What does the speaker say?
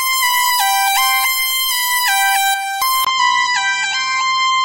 (no speech)